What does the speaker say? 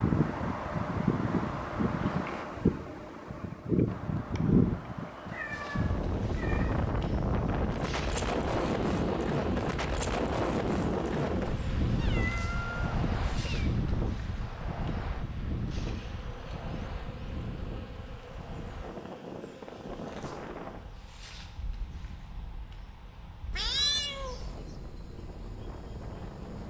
(no speech)